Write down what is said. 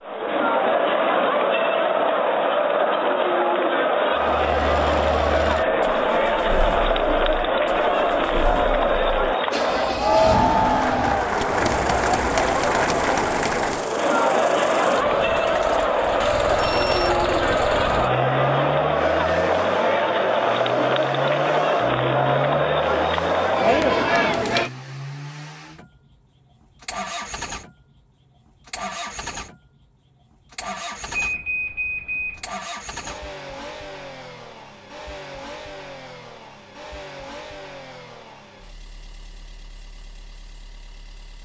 (no speech)